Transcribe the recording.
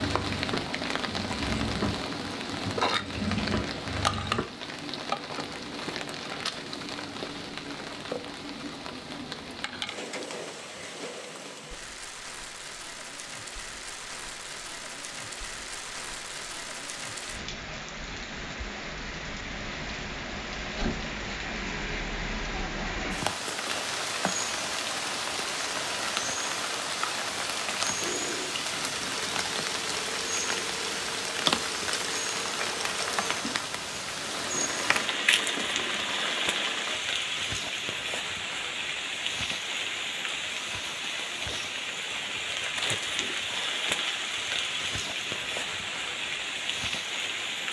(no speech)